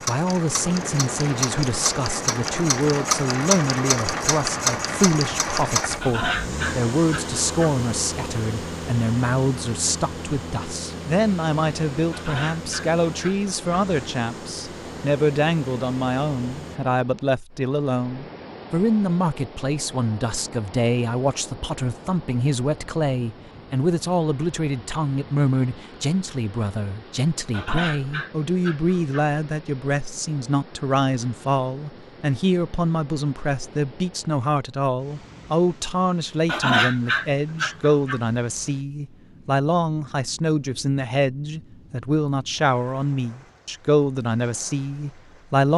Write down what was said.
by all the saints and sages who discussed of the two worlds so learnedly are thrust like foolish prophets forth, their words to scorn are scattered, and their mouths are stopped with dust. Then I might have built perhaps gallow trees for other chaps, never dangled on my own, had I but left ill alone. For in the marketplace one dusk of day I watched the potter thumping his wet clay, and with its all obliterated tongue it murmured, "Gently, brother, gently pray." "Oh, do you breathe, lad, that your breath seems not to rise and fall? And here upon my bosom pressed there beats no heart at all. Oh, tarnished Leighton, when with edge, gold that I never see, lie long high snowdrifts in the hedge that will not shower on me. Gold that I never see, lie long